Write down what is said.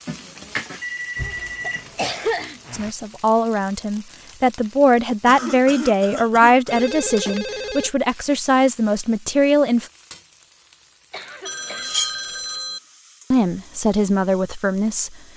Of all around him, that the board had that very day arrived at a decision which would exercise the most material influence. "Him," said his mother with firmness,